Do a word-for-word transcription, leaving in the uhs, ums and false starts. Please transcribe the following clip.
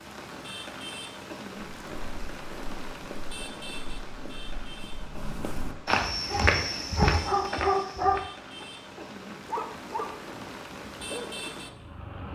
(no speech)